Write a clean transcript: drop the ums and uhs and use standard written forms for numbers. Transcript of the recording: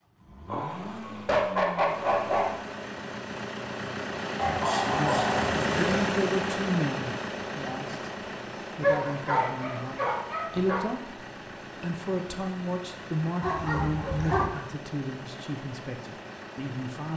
She's getting closer to me he asked, without unfolding one. A little, and for a time watched the markedly non-committal attitude of his chief inspector. Maybe